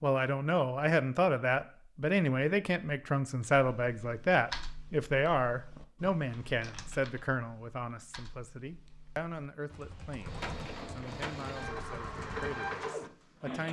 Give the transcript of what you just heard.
Well, I don't know. I hadn't thought of that. But anyway, they can't make trunks and saddlebags like that. If they are, no man can, said the colonel with honest simplicity. Down on the earthlit plain, some 10 miles or so from the crater base, a tiny